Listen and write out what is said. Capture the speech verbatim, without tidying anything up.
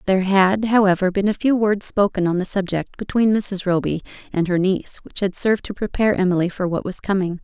There had, however, been a few words spoken on the subject between Missus Roby and her niece, which had served to prepare Emily for what was coming.